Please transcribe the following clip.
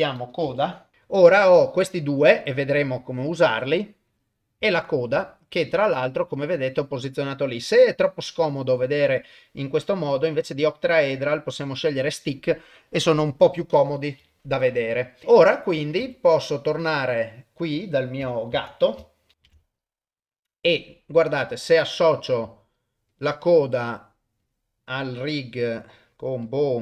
Abbiamo coda. Ora ho questi due e vedremo come usarli, e la coda, che tra l'altro, come vedete, ho posizionato lì. Se è troppo scomodo vedere in questo modo, invece di octaedral possiamo scegliere stick e sono un po' più comodi da vedere. Ora quindi posso tornare qui dal mio gatto e guardate, se associo la coda al rig con boom